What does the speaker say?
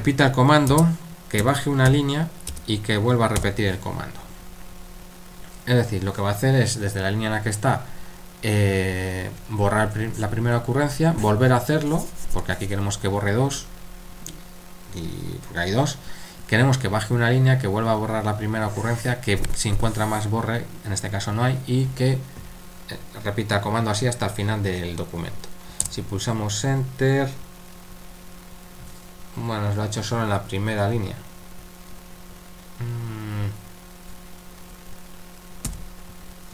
repita el comando, que baje una línea y que vuelva a repetir el comando. Es decir, lo que va a hacer es, desde la línea en la que está, borrar la primera ocurrencia, volver a hacerlo, porque aquí queremos que borre 2, y porque hay 2. Queremos que baje una línea, que vuelva a borrar la primera ocurrencia, que si encuentra más borre, en este caso no hay, y que repita el comando así hasta el final del documento. Si pulsamos Enter, bueno, nos lo ha hecho solo en la primera línea.